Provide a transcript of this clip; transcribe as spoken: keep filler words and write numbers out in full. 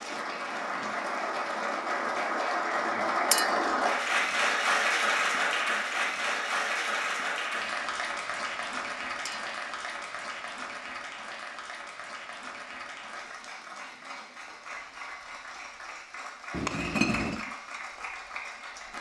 (no speech)